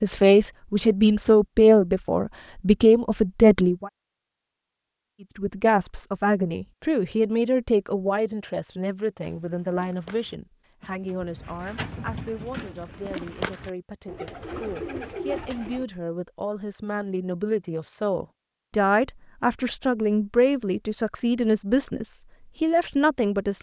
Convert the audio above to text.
His face, which had been so pale before, became of a deadly white, with gasps of agony. True, he had made her take a wide interest in everything within the line of vision. Hanging on his arm, as they wandered off daily in the peripatetic school, he had imbued her with all his manly nobility of soul. Died after struggling bravely to succeed in his business. He left nothing but his